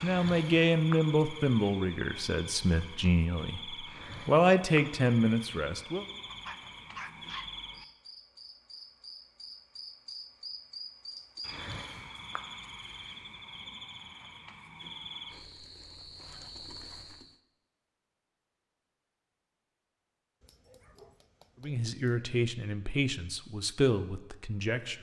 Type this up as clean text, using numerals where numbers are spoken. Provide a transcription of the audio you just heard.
"Now, my gay and nimble thimble rigger," said Smith genially, "while I take 10 minutes rest, we'll..." His irritation and impatience was filled with the conjecture